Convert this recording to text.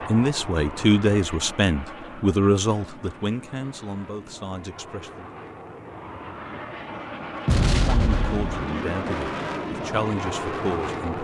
In this way 2 days were spent, with the result that when counsel on both sides expressed them, the courtroom doubted it, with challenges for court